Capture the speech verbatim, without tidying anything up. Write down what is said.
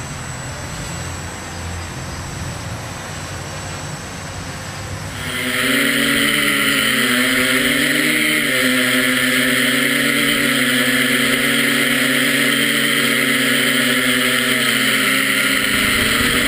(no speech)